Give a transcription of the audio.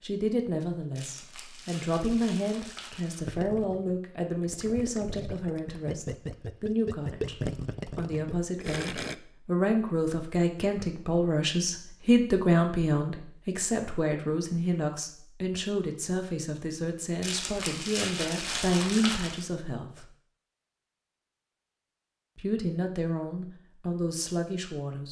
She did it nevertheless, and dropping my hand, cast a farewell look at the mysterious object of her interest, the new cottage. On the opposite bank, a rank growth of gigantic bulrushes hid the ground beyond, except where it rose in hillocks and showed its surface of desert sand spotted here and there by immune patches of health. Beauty not their own on those sluggish waters.